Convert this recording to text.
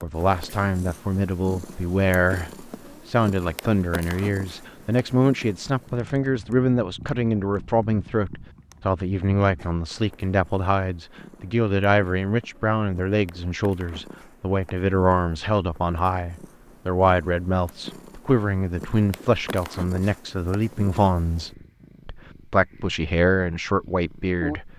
For the last time that formidable beware sounded like thunder in her ears. The next moment she had snapped with her fingers the ribbon that was cutting into her throbbing throat. Saw the evening light on the sleek and dappled hides, the gilded ivory and rich brown in their legs and shoulders, the white of her arms held up on high, their wide red mouths, the quivering of the twin flesh scalps on the necks of the leaping fawns. Black bushy hair and short white beard,